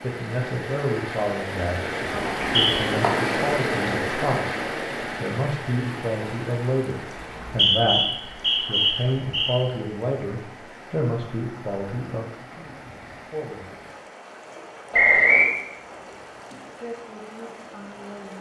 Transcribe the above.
It's necessarily following that there must be equality of labor, and that to obtain equality of labor, there must be equality of order.